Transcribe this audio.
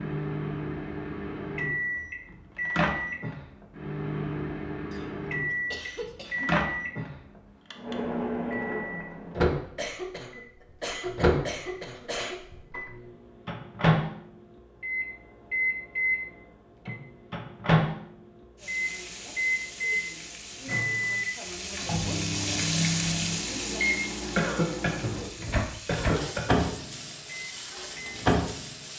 (no speech)